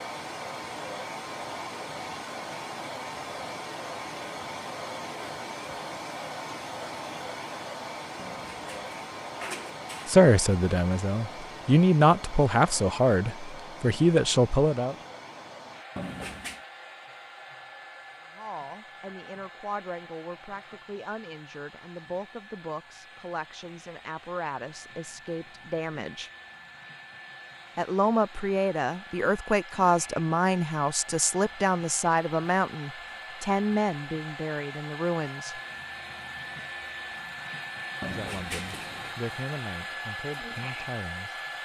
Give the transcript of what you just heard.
Sir, said the damoiselle, you need not to pull half so hard, for he that shall pull it out. Hall and the inner quadrangle were practically uninjured, and the bulk of the books, collections, and apparatus escaped damage. At Loma Prieta, the earthquake caused a mine house to slip down the side of a mountain, 10 men being buried in the ruins. At London, there came a night and told King Tyrone